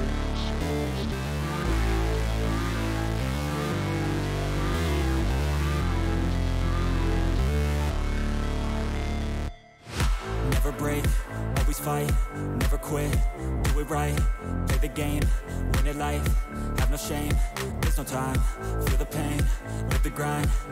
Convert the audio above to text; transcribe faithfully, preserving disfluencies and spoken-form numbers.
Never break, always fight, never quit, do it right, play the game, win it life, have no shame, there's no time, feel the pain, live the grind.